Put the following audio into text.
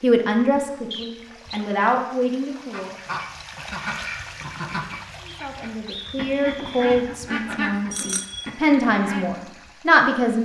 He would undress quickly and without waiting to cool, himself into the clear, cold, sweet-smelling sea 10 times more. Not because